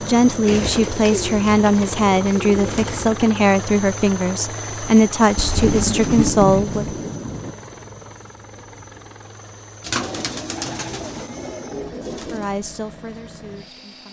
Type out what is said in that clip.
Gently she placed her hand on his head and drew the thick silken hair through her fingers, and the touch to his stricken soul was her eyes still further soothed and